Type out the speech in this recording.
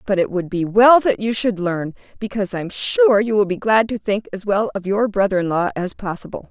But it would be well that you should learn, because I'm sure you will be glad to think as well of your brother-in-law as possible.